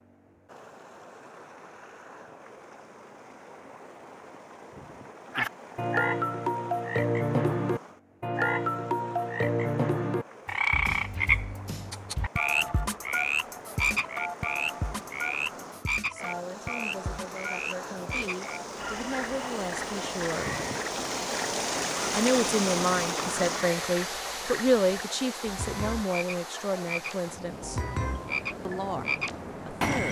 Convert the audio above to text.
I know what's in your mind, he said frankly, but really, the chief thinks it no more than an extraordinary coincidence. The law.